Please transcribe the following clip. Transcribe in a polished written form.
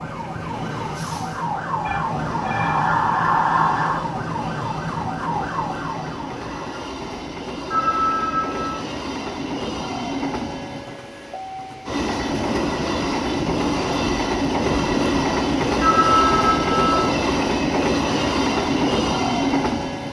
(no speech)